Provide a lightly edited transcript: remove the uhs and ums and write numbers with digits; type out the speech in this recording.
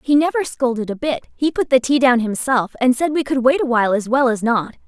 He never scolded a bit, he put the tea down himself and said we could wait a while as well as not.